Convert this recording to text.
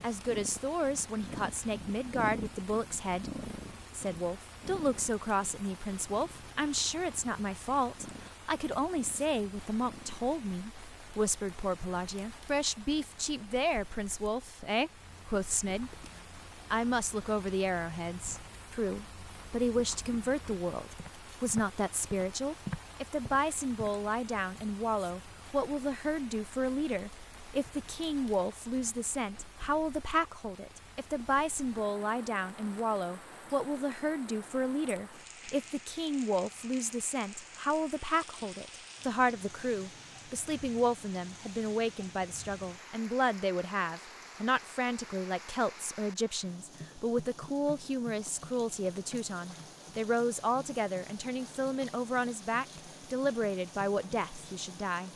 "As good as Thor's when he caught Snake Midgard with the bullock's head," said Wolf. "Don't look so cross at me, Prince Wolf. I'm sure it's not my fault. I could only say what the monk told me," whispered poor Pelagia. "Fresh beef cheap there, Prince Wolf, eh?" quoth Smid. "I must look over the arrowheads." True, but he wished to convert the world. Was not that spiritual? If the bison bull lie down and wallow, what will the herd do for a leader? If the king wolf lose the scent, how will the pack hold it? If the bison bull lie down and wallow, what will the herd do for a leader? If the king wolf lose the scent, how will the pack hold it? The heart of the crew, the sleeping wolf in them, had been awakened by the struggle, and blood they would have, and not frantically like Celts or Egyptians, but with the cool, humorous cruelty of the Teuton. They rose all together, and turning Philemon over on his back, deliberated by what death he should die.